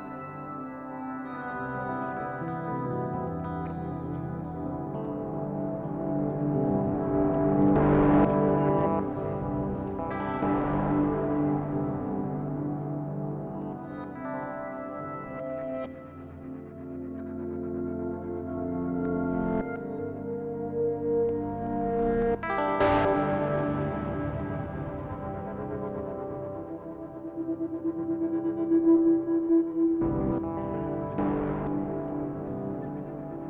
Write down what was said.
(no speech)